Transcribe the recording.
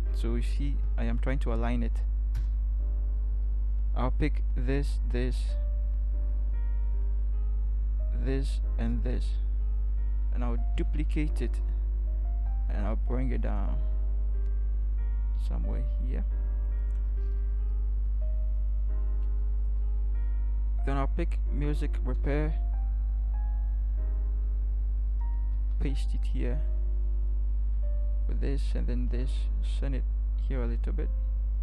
So you see I am trying to align it. I'll pick this, and this, and I'll duplicate it and I'll bring it down somewhere here. Then I'll pick music repair, paste it here with this, and then this, send it here a little bit.